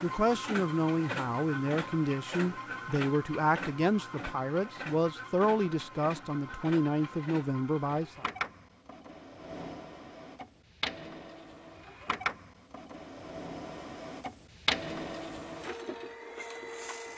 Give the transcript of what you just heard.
The question of knowing how, in their condition, they were to act against the pirates was thoroughly discussed on the 29th of November by Cyrus.